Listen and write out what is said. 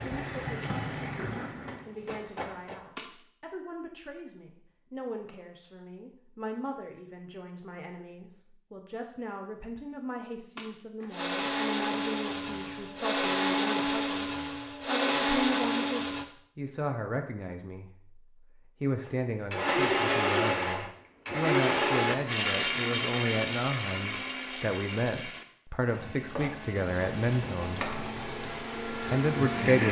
Soon the vision faded and began to dry up. Everyone betrays me. No one cares for me. My mother even joins my enemies. Well, just now, repenting of my hastiness of the morning, and imagining that Page was sulking in his own apartment, I went to pay Madame a visit. You saw her recognize me. He was standing on the stoop looking round at me. You are not to imagine that it was only at Nauheim that we met. Part of 6 weeks together at Mentone. And Edward stayed with